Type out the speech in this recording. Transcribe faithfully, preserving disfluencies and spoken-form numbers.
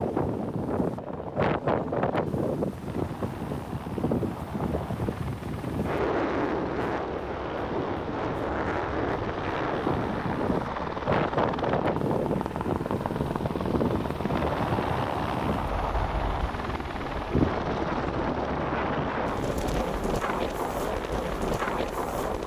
(no speech)